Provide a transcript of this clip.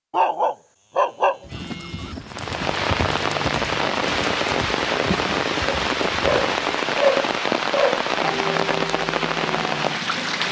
(no speech)